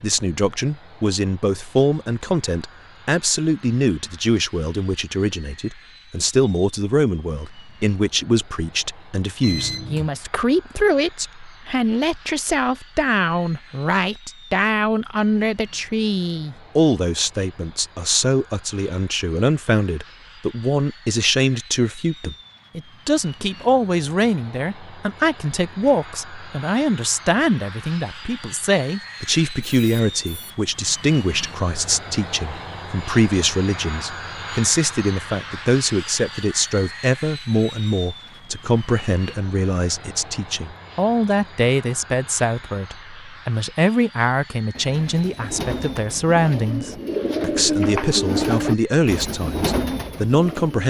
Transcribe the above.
This new doctrine was in both form and content absolutely new to the Jewish world in which it originated, and still more to the Roman world, in which it was preached and diffused. You must creep through it and let yourself down, right down under the tree. All those statements are so utterly untrue and unfounded that one is ashamed to refute them. It doesn't keep always raining there, and I can take walks, and I understand everything that people say. The chief peculiarity which distinguished Christ's teaching from previous religions consisted in the fact that those who accepted it strove ever more and more to comprehend and realise its teaching. All that day they sped southward, and with every hour came a change in the aspect of their surroundings. Acts and the epistles how from the earliest times the non-comprehensive